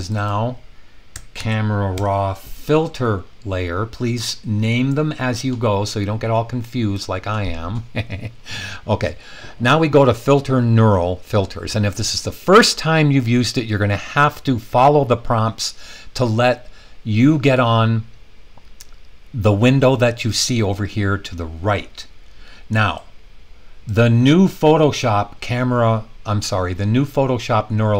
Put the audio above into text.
Now camera raw filter layer. Please name them as you go so you don't get all confused like I am. Okay, now we go to filter neural filters, and if this is the first time you've used it, you're going to have to follow the prompts to let you get on the window that you see over here to the right. Now the new Photoshop neural